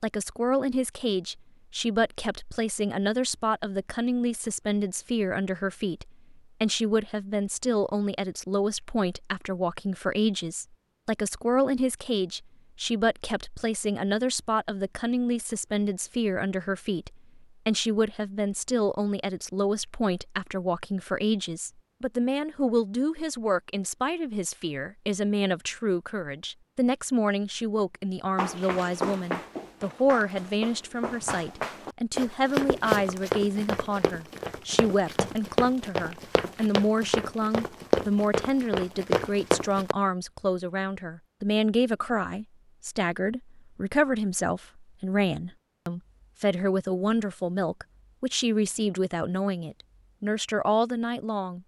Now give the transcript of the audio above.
Like a squirrel in his cage, she but kept placing another spot of the cunningly suspended sphere under her feet, and she would have been still only at its lowest point after walking for ages. Like a squirrel in his cage, she but kept placing another spot of the cunningly suspended sphere under her feet, and she would have been still only at its lowest point after walking for ages. But the man who will do his work in spite of his fear is a man of true courage. The next morning she woke in the arms of the wise woman. The horror had vanished from her sight, and 2 heavenly eyes were gazing upon her. She wept and clung to her, and the more she clung, the more tenderly did the great strong arms close around her. The man gave a cry, staggered, recovered himself, and ran. Fed her with a wonderful milk, which she received without knowing it, nursed her all the night long,